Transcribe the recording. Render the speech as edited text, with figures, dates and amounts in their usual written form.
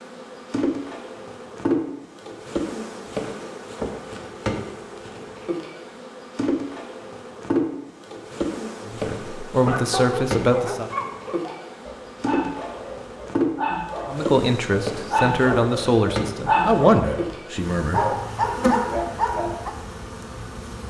Or with the surface about the side. Comical interest centered on the solar system. I wonder, she murmured.